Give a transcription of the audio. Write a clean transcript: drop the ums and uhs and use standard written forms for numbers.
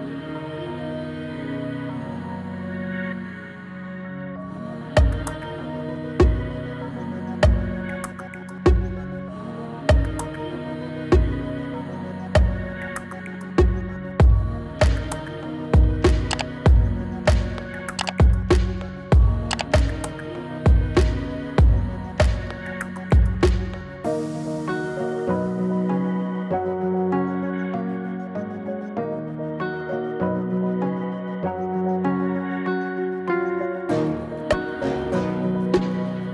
(no speech)